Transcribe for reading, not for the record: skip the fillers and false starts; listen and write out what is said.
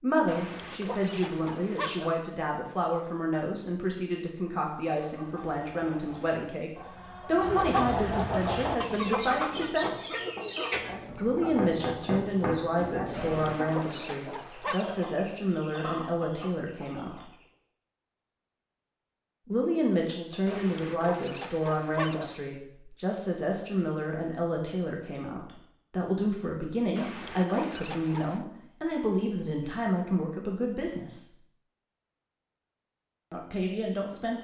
"Mother," she said jubilantly as she wiped a dab of flour from her nose and proceeded to concoct the icing for Blanche Remington's wedding cake, "don't you think my business venture has been a decided success?" Lillian Mitchell turned into the dry goods store on Randall Street just as Esther Miller and Ella Taylor came out. Lillian Mitchell turned into the dry goods store on Randall Street just as Esther Miller and Ella Taylor came out. "That will do for a beginning. I like cooking, you know, and I believe that in time I can work up a good business." "Octavia, and don't spend